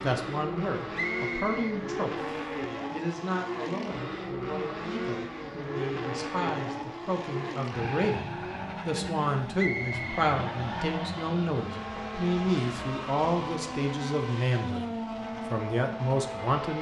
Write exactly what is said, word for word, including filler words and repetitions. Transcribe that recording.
That's one word. A parting trope. It is not alone or evil when we despise the croaking of the raven. The swan, too, is proud and takes no note, me, me through all the stages of manhood, from the utmost wanton